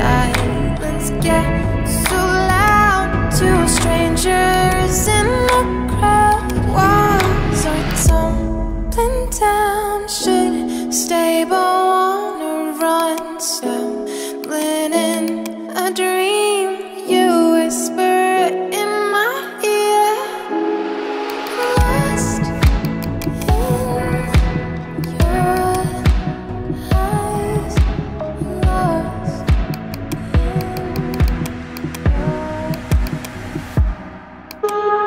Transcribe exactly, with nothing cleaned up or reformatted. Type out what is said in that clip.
Silence gets so loud to strangers in the crowd. Walls are tumbling down, should stay but wanna run. Stumbling in a dream, you whisper in my ear. Lost in your eyes, lost in your